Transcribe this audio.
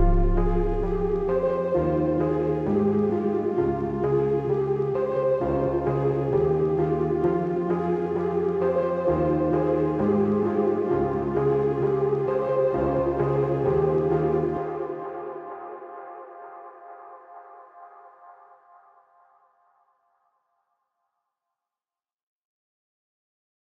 (no speech)